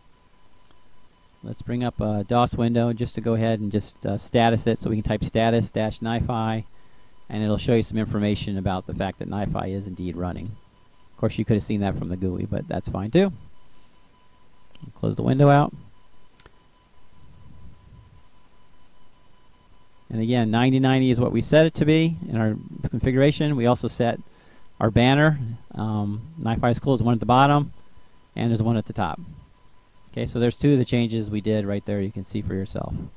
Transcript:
Let's bring up a DOS window just to go ahead and just status it. So we can type status-NiFi, and it'll show you some information about the fact that NiFi is indeed running. Of course, you could have seen that from the GUI, but that's fine too. Close the window out. And again, 9090 is what we set it to be in our configuration. We also set our banner. NiFi School is one at the bottom, and there's one at the top. Okay, so there's two of the changes we did right there. You can see for yourself.